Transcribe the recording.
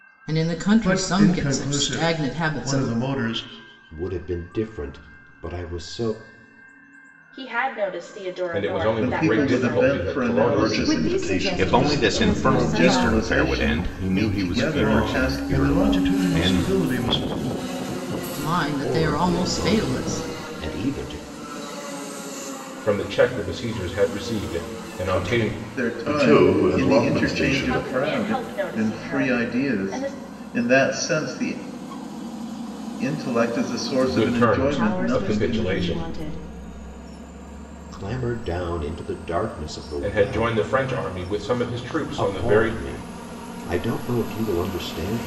And in the country some get such stagnant habits of... One of the motors would have been different, but I was so... He had noticed Theodora and it was only with great difficulty that Corona if only this infernal Eastern affair would end, he knew he was a hero. Mine that they are almost fatalists. And even from the check the besiegers had received, and obtaining their time in the interchange of crowd and free ideas. In that sense, the intellect is a source of an enjoyment of capitulation. Clambered down into the darkness of the world. And had joined the French army with some of his troops on the very... I don't know if you will understand